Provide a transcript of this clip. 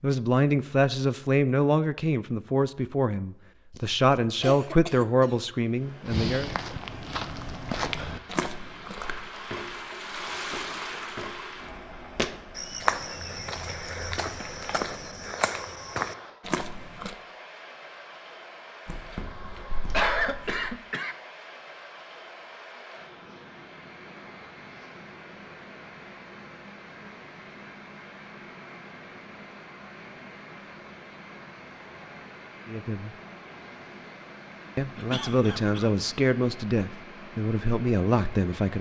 Those blinding flashes of flame no longer came from the forest before him. The shot and shell quit their horrible screaming, and the air... Yeah, lots of other times I was scared most to death. It would have helped me a lot then if I could